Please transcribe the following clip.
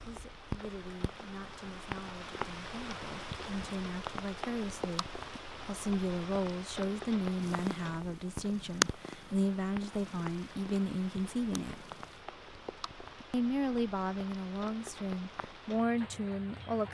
is literally not too much knowledge is uncomfortable and to enact vicariously while singular roles shows the need men have of distinction and the advantage they find even in conceiving it. Merely bobbing in a long string, more in tune, while a